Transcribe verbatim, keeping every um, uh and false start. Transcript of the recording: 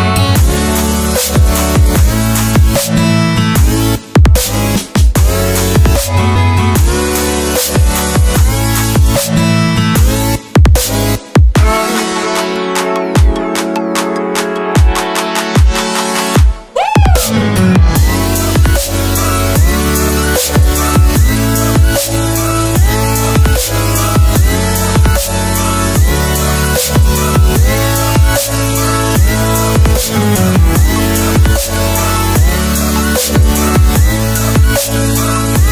(no speech)